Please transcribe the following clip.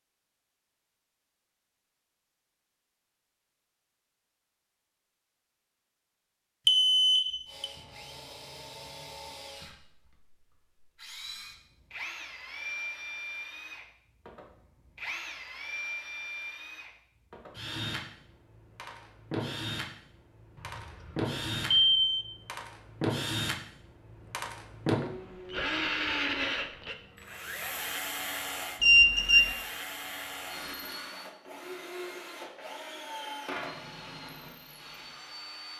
(no speech)